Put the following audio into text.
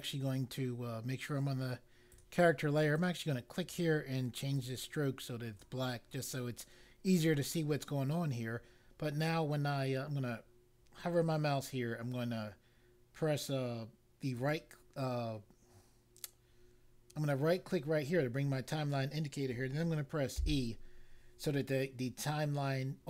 actually going to make sure I'm on the character layer. I'm actually going to click here and change the stroke so that it's black, just so it's easier to see what's going on here. But now when I'm going to hover my mouse here, I'm going to press the right, I'm going to right click right here to bring my timeline indicator here. Then I'm going to press E so that the timeline